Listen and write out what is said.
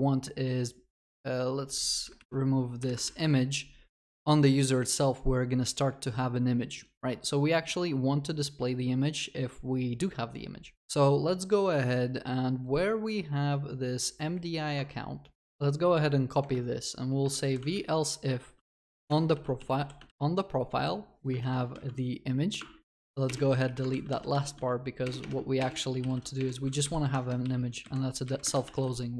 want is, let's remove this image. On the user itself, we're going to start to have an image, right? So we actually want to display the image if we do have the image. So let's go ahead, and where we have this MDI account, let's go ahead and copy this, and we'll say else if on the profile we have the image. Let's go ahead, delete that last part, because what we actually want to do is we just want to have an image, and that's a self-closing